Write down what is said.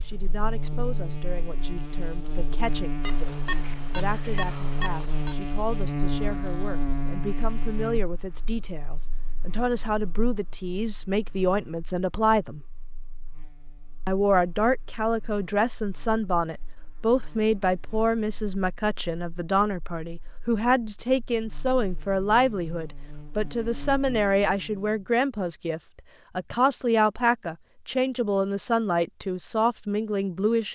She did not expose us during what she termed the catching stage, but after that had passed she called us to share her work and become familiar with its details, and taught us how to brew the teas, make the ointments, and apply them. I wore a dark calico dress and sunbonnet, both made by poor Mrs. McCutcheon of the Donner Party, who had to take in sewing for a livelihood, but to the seminary I should wear Grandpa's gift, a costly alpaca, changeable in the sunlight to soft mingling bluish